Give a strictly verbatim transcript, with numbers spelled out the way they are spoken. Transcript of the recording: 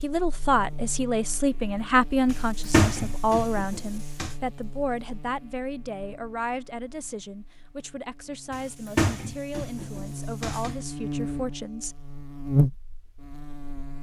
He little thought, as he lay sleeping in happy unconsciousness of all around him, that the board had that very day arrived at a decision which would exercise the most material influence over all his future fortunes.